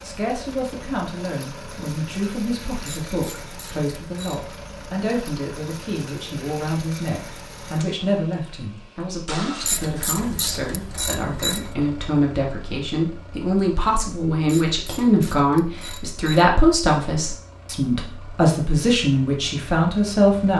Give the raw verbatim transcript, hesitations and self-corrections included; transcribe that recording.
Scarcely was the Count alone when he drew from his pocket a book closed with a lock, and opened it with a key which he wore round his neck, and which never left him. "I was obliged to go to college, sir," said Arthur, in a tone of deprecation. "The only possible way in which it can have gone is through that post office." As the position in which she found herself now